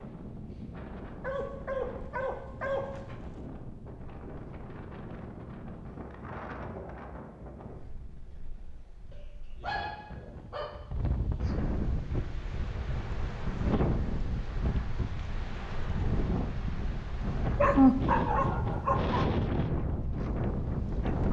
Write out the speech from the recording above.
(no speech)